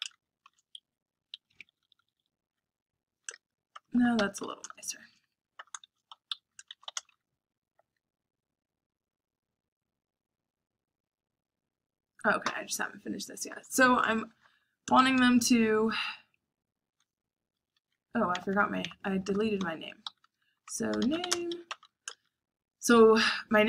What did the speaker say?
No, that's a little nicer. Okay, I just haven't finished this yet. So I'm wanting them to, oh, I forgot I deleted my name. So name, so my